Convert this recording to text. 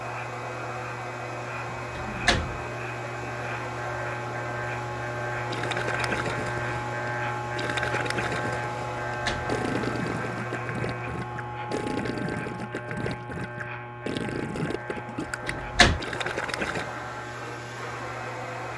(no speech)